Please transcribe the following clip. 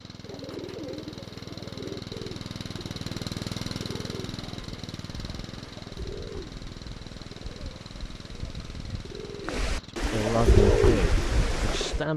Lovely. Stand